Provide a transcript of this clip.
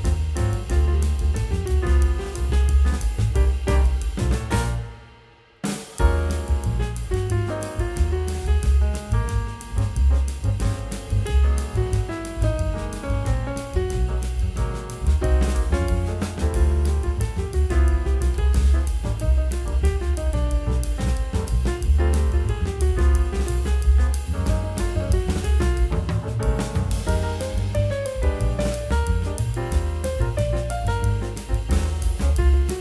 (no speech)